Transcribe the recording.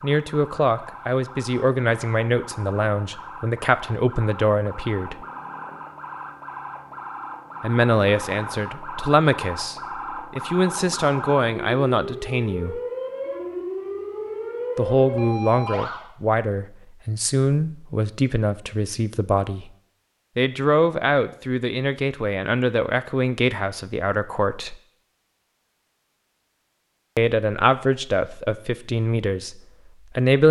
Near 2 o'clock, I was busy organizing my notes in the lounge when the captain opened the door and appeared. And Menelaus answered, "Telemachus, if you insist on going, I will not detain you." The hole grew longer, wider, and soon was deep enough to receive the body. They drove out through the inner gateway and under the echoing gatehouse of the outer court. Made at an average depth of 15 meters, enabling